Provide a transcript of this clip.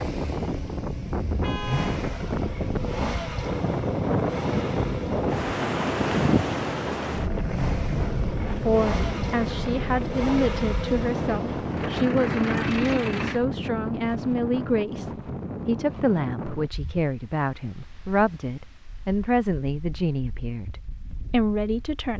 For, as she had admitted to herself, she was not nearly so strong as Milly Grace. He took the lamp which he carried about him, rubbed it, and presently the genie appeared, and ready to turn